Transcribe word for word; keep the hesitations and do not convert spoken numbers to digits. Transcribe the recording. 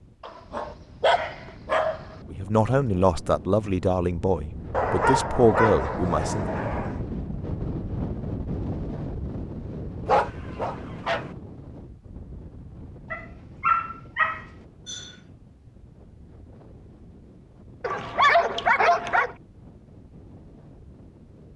We have not only lost that lovely darling boy, but this poor girl whom I sing.